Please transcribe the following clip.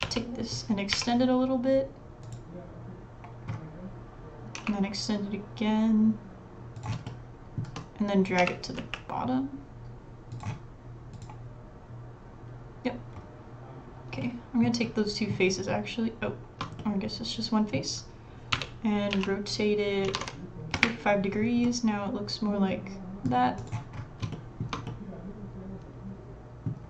take this and extend it a little bit. And then extend it again. And then drag it to the bottom. Yep. Okay, I'm gonna take those two faces actually. Oh, I guess it's just one face. And rotate it 45 degrees. Now it looks more like that.